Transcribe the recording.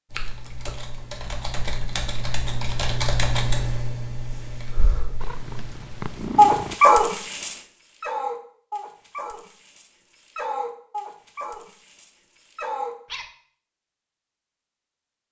(no speech)